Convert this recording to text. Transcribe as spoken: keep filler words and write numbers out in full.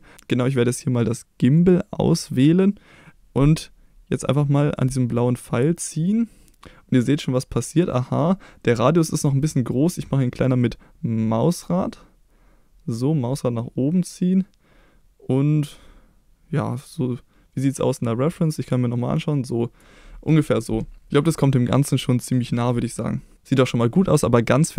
Genau, ich werde jetzt hier mal das Gimbal auswählen und jetzt einfach mal an diesem blauen Pfeil ziehen. Und ihr seht schon, was passiert. Aha, der Radius ist noch ein bisschen groß. Ich mache ihn kleiner mit Mausrad. So, Mausrad nach oben ziehen. Und ja, so, wie sieht es aus in der Reference? Ich kann mir nochmal anschauen. So, ungefähr so. Ich glaube, das kommt dem Ganzen schon ziemlich nah, würde ich sagen. Sieht auch schon mal gut aus, aber ganz